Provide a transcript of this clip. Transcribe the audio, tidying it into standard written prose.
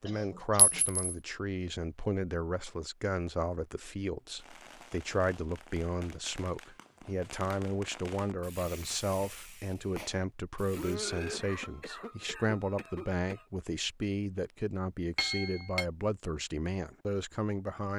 The men crouched among the trees and pointed their restless guns out at the fields. They tried to look beyond the smoke. He had time in which to wonder about himself and to attempt to probe his sensations. He scrambled up the bank with a speed that could not be exceeded by a bloodthirsty man. Those coming behind